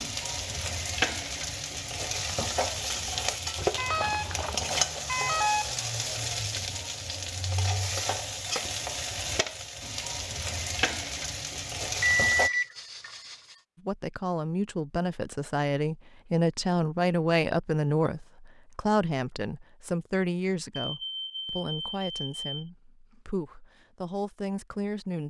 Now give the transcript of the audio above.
What they call a mutual benefit society in a town right away up in the north, Cloudhampton, some 30 years ago. And quietens him. Pooh, the whole thing's clear as noon.